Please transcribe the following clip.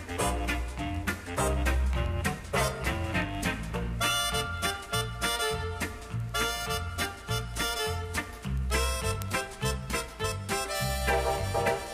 (no speech)